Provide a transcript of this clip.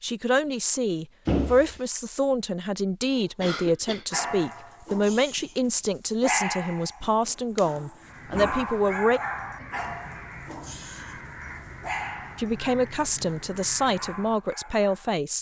She could only see, for if Mr. Thornton had indeed made the attempt to speak, the momentary instinct to listen to him was past and gone, and that people were She became accustomed to the sight of Margaret's pale face,